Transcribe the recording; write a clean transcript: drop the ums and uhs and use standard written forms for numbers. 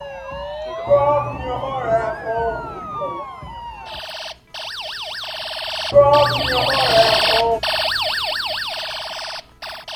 Drop in your heart, asshole. Drop in your heart, asshole.